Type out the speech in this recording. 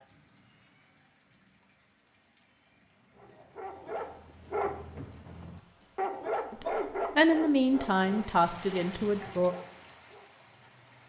And in the meantime tossed it into a drawer.